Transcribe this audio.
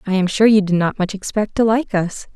I am sure you did not much expect to like us.